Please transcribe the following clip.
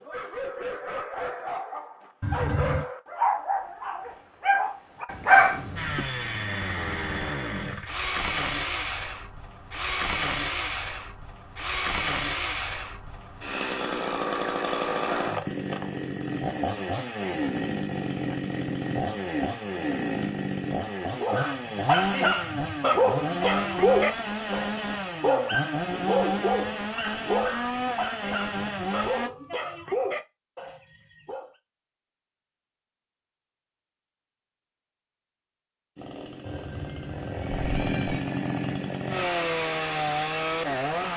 (no speech)